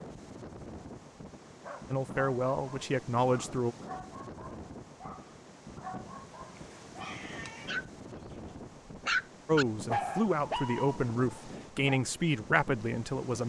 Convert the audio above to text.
Final farewell, which he acknowledged through... rose and flew out through the open roof, gaining speed rapidly until it was a